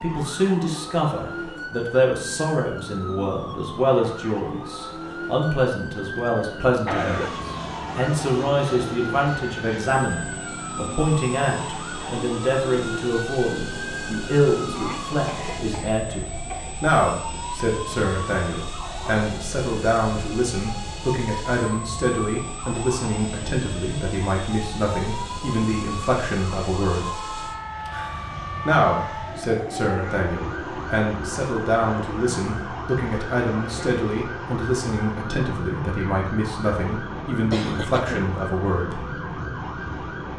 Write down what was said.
People soon discover that there are sorrows in the world as well as joys, unpleasant as well as pleasant events. Hence arises the advantage of examining, of pointing out and endeavouring to avoid the ills which flesh is heir to. Now, said Sir Nathaniel, and settled down to listen, looking at Adam steadily and listening attentively that he might miss nothing, even the inflection of a word. Now, said Sir Nathaniel, and settled down to listen, looking at Adam steadily and listening attentively that he might miss nothing, even the inflection of a word.